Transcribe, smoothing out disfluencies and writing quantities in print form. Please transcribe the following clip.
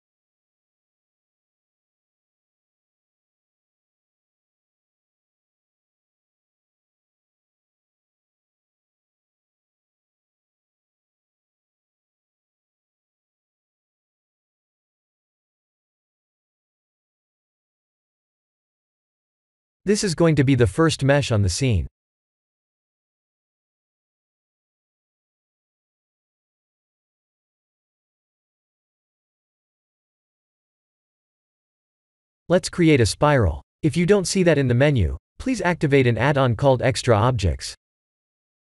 This is going to be the first mesh on the scene. Let's create a spiral. If you don't see that in the menu, please activate an add-on called Extra Objects.